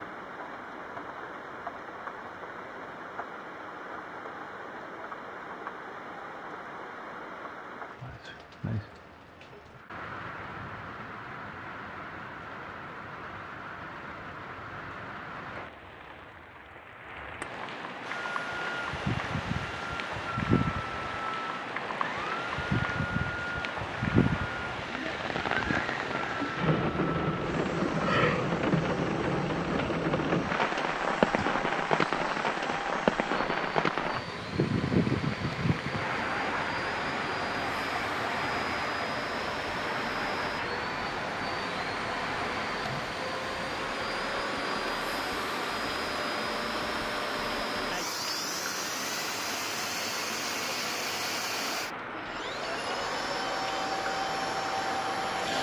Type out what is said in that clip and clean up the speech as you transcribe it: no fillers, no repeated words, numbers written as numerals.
Nice.